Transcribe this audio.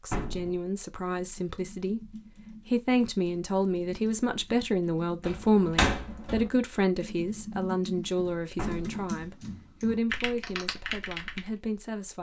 of genuine surprised simplicity. He thanked me, and told me that he was much better in the world than formerly; that a good friend of his, a London jeweller of his own tribe, who had employed him as a pedlar, and had been satisfied